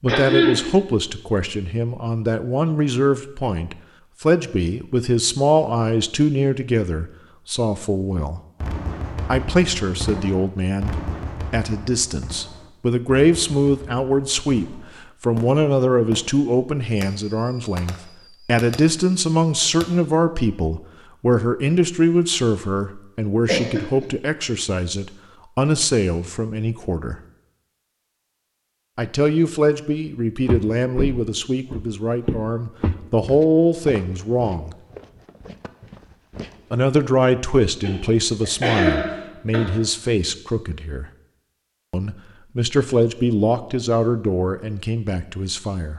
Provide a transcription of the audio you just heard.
but that it was hopeless to question him on that one reserved point, Fledgeby, with his small eyes too near together, saw full well. "I placed her," said the old man, "at a distance." With a grave, smooth, outward sweep from one another of his two open hands at arm's length, "at a distance among certain of our people, where her industry would serve her, and where she could hope to exercise it, unassailed from any quarter." "I tell you, Fledgeby," repeated Lamley with a sweep of his right arm, "the whole thing's wrong." Another dry twist in place of a smile made his face crooked here. Mr. Fledgeby locked his outer door and came back to his fire.